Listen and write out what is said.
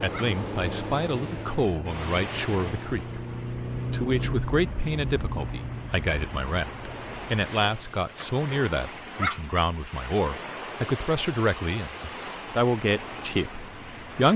At length I spied a little cove on the right shore of the creek, to which with great pain and difficulty I guided my raft, and at last got so near that, reaching ground with my oar, I could thrust her directly in. I will get Chip.